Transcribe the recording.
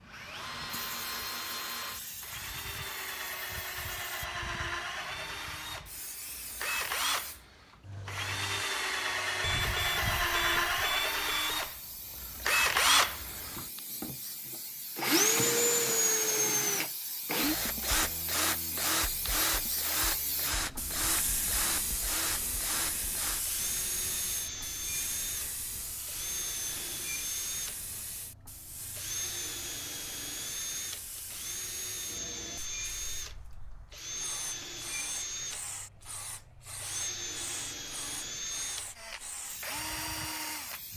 (no speech)